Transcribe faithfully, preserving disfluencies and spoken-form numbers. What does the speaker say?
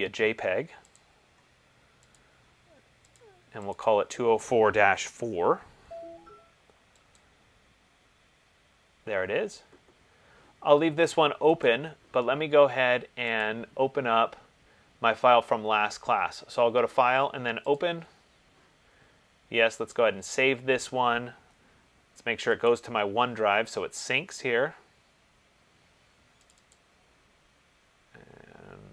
a JPEG, and we'll call it two oh four dash four. There it is. I'll leave this one open, but let me go ahead and open up my file from last class. So I'll go to File and then Open. Yes, let's go ahead and save this one. Let's make sure it goes to my OneDrive so it syncs here. And